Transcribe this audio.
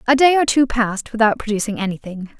A day or two passed without producing anything.